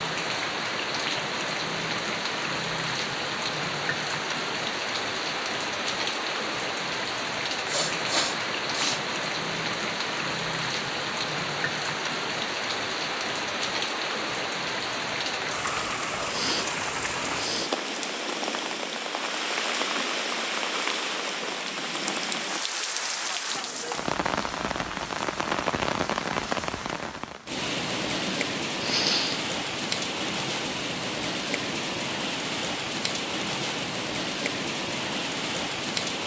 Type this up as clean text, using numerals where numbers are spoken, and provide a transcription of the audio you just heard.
(no speech)